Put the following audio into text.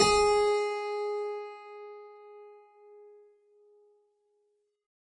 (no speech)